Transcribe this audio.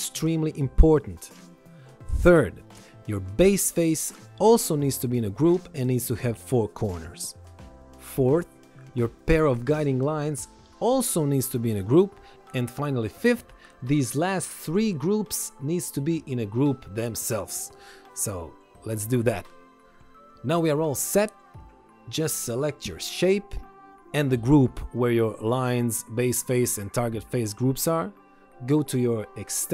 extremely important. Third, your base face also needs to be in a group and needs to have 4 corners. Fourth, your pair of guiding lines also needs to be in a group. And finally, fifth, these last 3 groups needs to be in a group themselves. So let's do that. Now we are all set. Just select your shape and the group where your lines, base face and target face groups are. Go to your extend